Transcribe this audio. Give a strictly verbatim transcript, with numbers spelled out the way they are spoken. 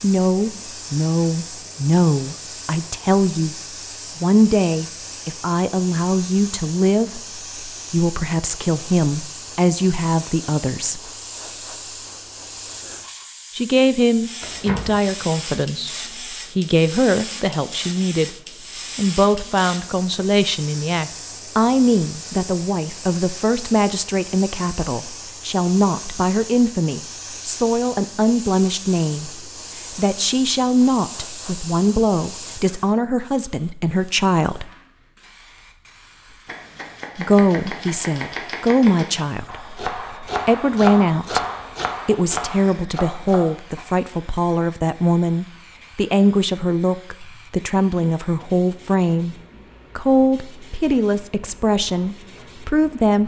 No, no, no, I tell you, one day, if I allow you to live, you will perhaps kill him as you have the others. She gave him entire confidence. He gave her the help she needed, and both found consolation in the act. I mean that the wife of the first magistrate in the capital shall not, by her infamy, soil an unblemished name, that she shall not, with one blow, dishonor her husband and her child. Go, he said, go, my child. Edward ran out. It was terrible to behold the frightful pallor of that woman, the anguish of her look, the trembling of her whole frame. Cold, pitiless expression proved them